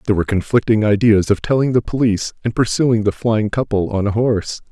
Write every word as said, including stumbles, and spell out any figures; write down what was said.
There were conflicting ideas of telling the police and pursuing the flying couple on a horse.